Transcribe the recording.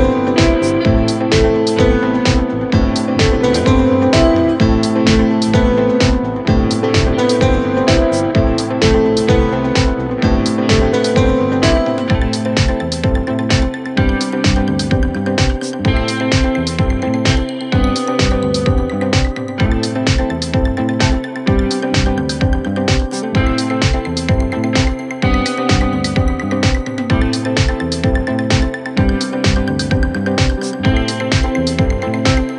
(no speech)